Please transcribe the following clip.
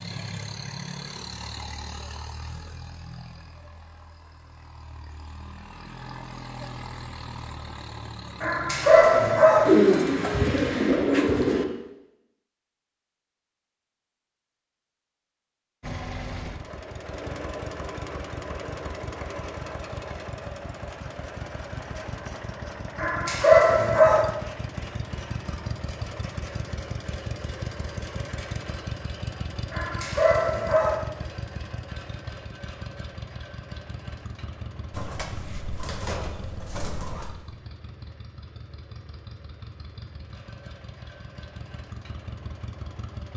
(no speech)